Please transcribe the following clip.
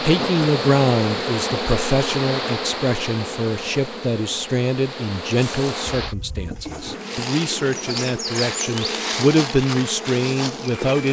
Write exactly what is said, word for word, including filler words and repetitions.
Taking the ground is the professional expression for a ship that is stranded in gentle circumstances. Research in that direction would have been restrained without